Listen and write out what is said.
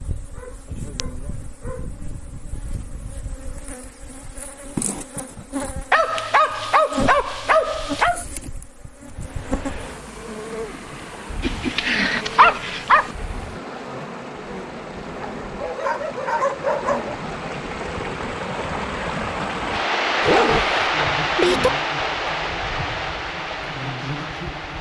(no speech)